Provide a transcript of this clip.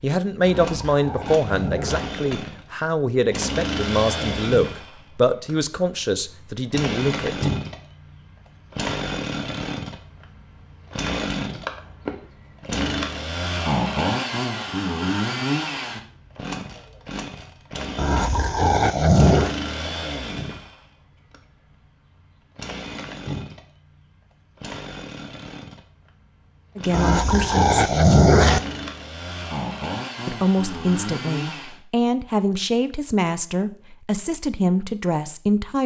He hadn't made up his mind beforehand exactly how he had expected Marsden to look, but he was conscious that he didn't look it. Again on the cushions. Almost instantly, and having shaved his master, assisted him to dress entirely.